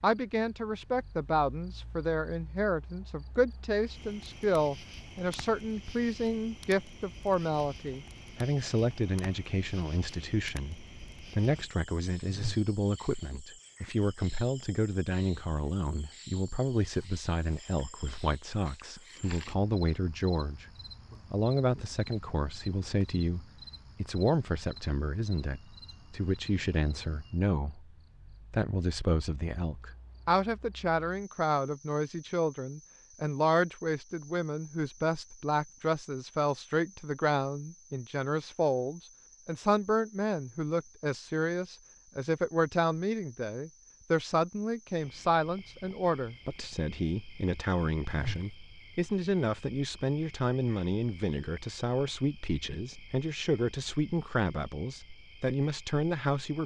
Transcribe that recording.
I began to respect the Bowdens for their inheritance of good taste and skill and a certain pleasing gift of formality. Having selected an educational institution, the next requisite is a suitable equipment. If you are compelled to go to the dining car alone, you will probably sit beside an elk with white socks, who will call the waiter George. Along about the second course, he will say to you, "It's warm for September, isn't it?" To which you should answer, "No." That will dispose of the elk. Out of the chattering crowd of noisy children and large-waisted women whose best black dresses fell straight to the ground in generous folds, and sunburnt men who looked as serious as if it were town meeting day, there suddenly came silence and order. "But," said he, in a towering passion, "isn't it enough that you spend your time and money in vinegar to sour sweet peaches, and your sugar to sweeten crab apples, that you must turn the house you were